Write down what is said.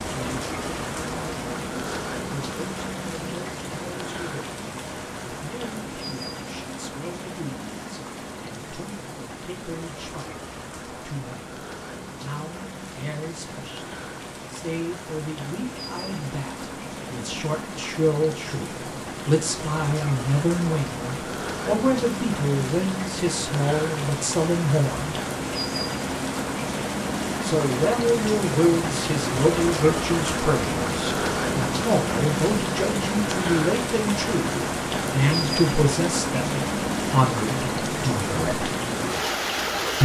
Now, very special, save for the weak-eyed bat with short, shrill shriek, flits by on northern wing, or where the beetle rings his small but sullen horn. So well your words his noble virtues praise, that all both judge you to relate them true, and to possess them, honored to regret.